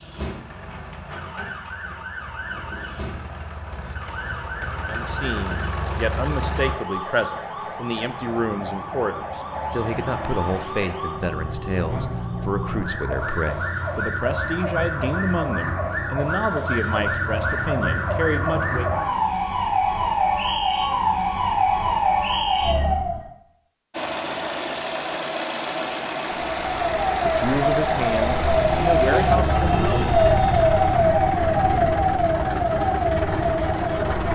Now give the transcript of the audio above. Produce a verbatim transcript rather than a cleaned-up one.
Unseen, yet unmistakably present in the empty rooms and corridors. Still, he could not put a whole faith in veterans' tales, for recruits were their prey. But the prestige I had gained among them, and the novelty of my expressed opinion, carried much weight. Of his hands in the warehouse of the